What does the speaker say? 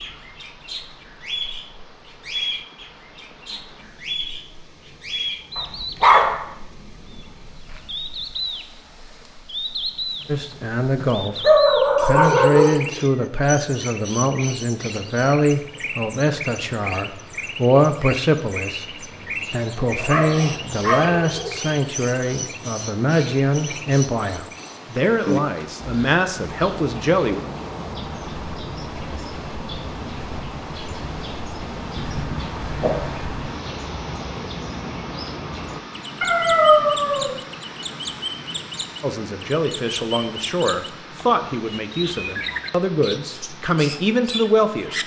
And the Gulf penetrated through the passes of the mountains into the valley of Estachar, or Persepolis, and profaned the last sanctuary of the Magian Empire. There it lies, a mass of helpless jelly. Thousands of jellyfish along the shore thought he would make use of them. Other goods, coming even to the wealthiest,